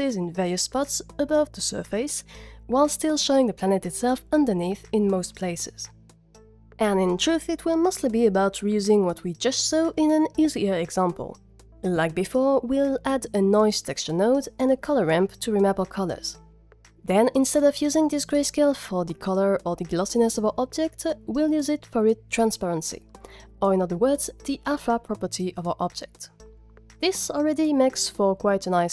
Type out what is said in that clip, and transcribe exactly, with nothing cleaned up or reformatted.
in various spots above the surface, while still showing the planet itself underneath in most places. And in truth, it will mostly be about reusing what we just saw in an easier example. Like before, we'll add a noise texture node and a color ramp to remap our colors. Then, instead of using this grayscale for the color or the glossiness of our object, we'll use it for its transparency, or in other words, the alpha property of our object. This already makes for quite a nice